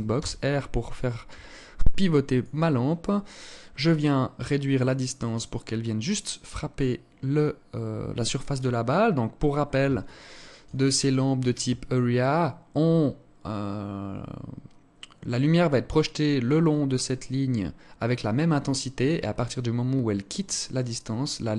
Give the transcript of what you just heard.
box, R pour faire pivoter ma lampe. Je viens réduire la distance pour qu'elle vienne juste frapper la surface de la balle. Donc pour rappel de ces lampes de type Area, la lumière va être projetée le long de cette ligne avec la même intensité, et à partir du moment où elle quitte la distance, la